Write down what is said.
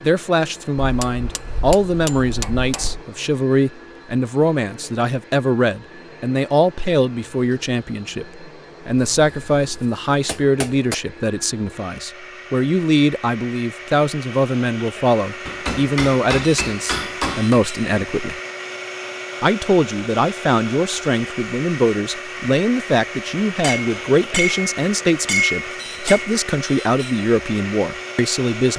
There flashed through my mind all the memories of knights, of chivalry, and of romance that I have ever read, and they all paled before your championship, and the sacrifice and the high-spirited leadership that it signifies. Where you lead, I believe thousands of other men will follow, even though at a distance, and most inadequately. I told you that I found your strength with women voters lay in the fact that you had, with great patience and statesmanship, kept this country out of the European war. Very silly business.